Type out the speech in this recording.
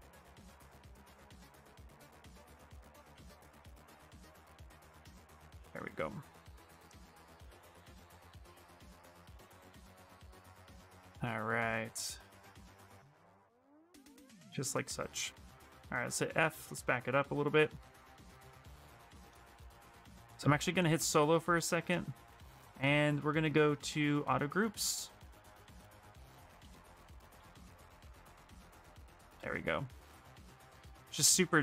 There we go. All right. Just like such. All right, let's hit F. Let's back it up a little bit. So I'm actually going to hit solo for a second. And we're going to go to auto groups. There we go. Just super